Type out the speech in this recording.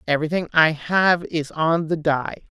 Everything I have is on the die.